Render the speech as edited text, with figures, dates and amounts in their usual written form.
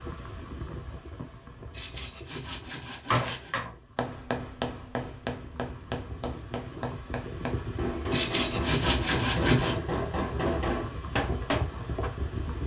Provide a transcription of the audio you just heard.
(no speech)